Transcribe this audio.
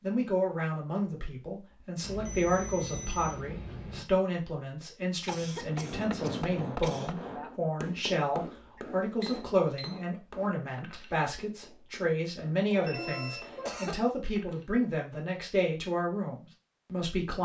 Then we go around among the people and select the articles of pottery, stone implements, instruments, and utensils made of bone, horn, shell, articles of clothing and ornament, baskets, trays, and many other things, and tell the people to bring them the next day to our rooms.